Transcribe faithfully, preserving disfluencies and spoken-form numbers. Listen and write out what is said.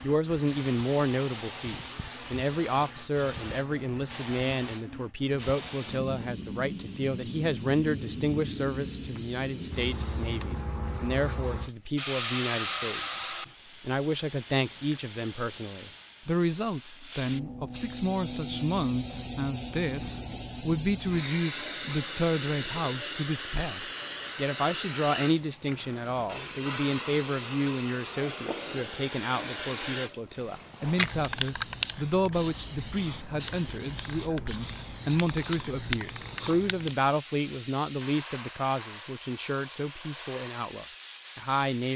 Yours was an even more notable feat, and every officer and every enlisted man in the torpedo boat flotilla has the right to feel that he has rendered distinguished service to the United States Navy, and therefore to the people of the United States. And I wish I could thank each of them personally. The result, then, of six more such months as this would be to reduce the third-rate house to despair. Yet if I should draw any distinction at all, it would be in favor of you and your associates who have taken out the torpedo flotilla. A minute after, the door by which the priest had entered reopened, and Monte Cristo appeared. The cruise of the battle fleet was not the least of the causes which ensured so peaceful an outlook. A high naval